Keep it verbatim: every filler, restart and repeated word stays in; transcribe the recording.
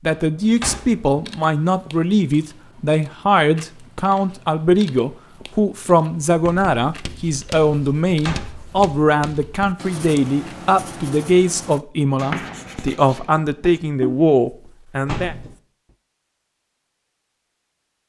That the Duke's people might not relieve it, they hired Count Alberigo, who from Zagonara, his own domain, overran the country daily up to the gates of Imola, of undertaking the war, and then